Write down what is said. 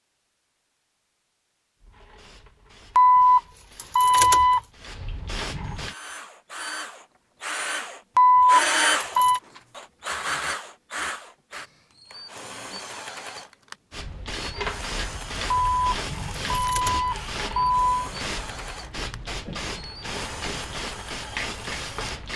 (no speech)